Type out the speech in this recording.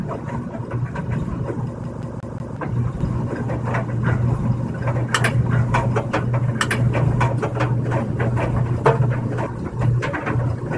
(no speech)